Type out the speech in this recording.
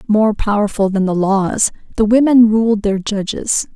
More powerful than the laws, the women ruled their judges.